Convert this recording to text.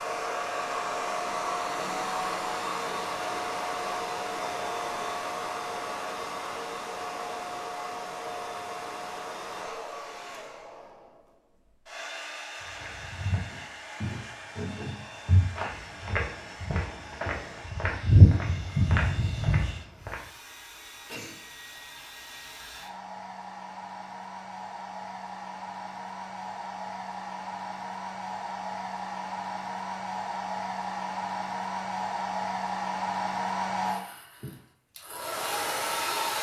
(no speech)